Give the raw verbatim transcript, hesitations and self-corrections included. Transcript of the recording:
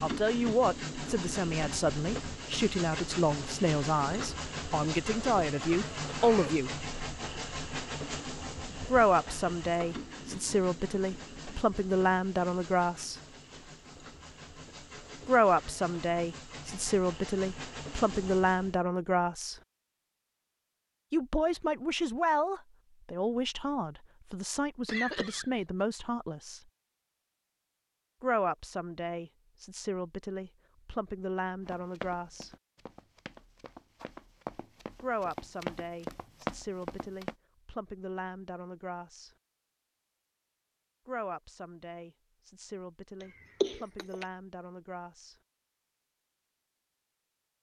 "I'll tell you what," said the Psammead suddenly, shooting out its long snail's eyes. "I'm getting tired of you. All of you." "Grow up some day," said Cyril bitterly, plumping the lamb down on the grass. "Grow up some day," said Cyril bitterly, plumping the lamb down on the grass. "You boys might wish as well." They all wished hard, for the sight was enough to dismay the most heartless. "Grow up some day," said Cyril bitterly, plumping the lamb down on the grass. "Grow up some day," said Cyril bitterly, plumping the lamb down on the grass. "Grow up some day," said Cyril bitterly, plumping the lamb down on the grass.